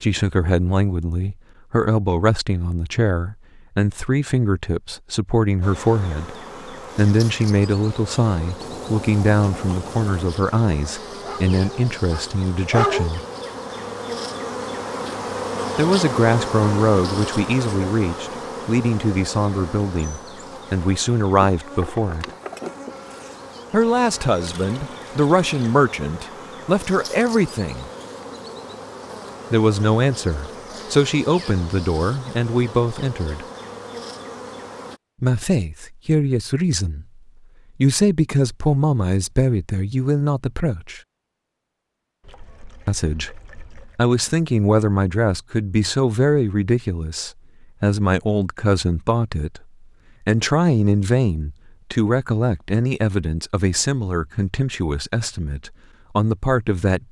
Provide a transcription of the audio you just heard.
She shook her head languidly, her elbow resting on the chair, and 3 fingertips supporting her forehead. And then she made a little sigh, looking down from the corners of her eyes in an interesting dejection. There was a grass-grown road which we easily reached, leading to the somber building, and we soon arrived before it. Her last husband, the Russian merchant, left her everything. There was no answer, so she opened the door and we both entered. My faith, here is reason. You say because poor Mama is buried there you will not approach. Passage. I was thinking whether my dress could be so very ridiculous, as my old cousin thought it, and trying in vain to recollect any evidence of a similar contemptuous estimate on the part of that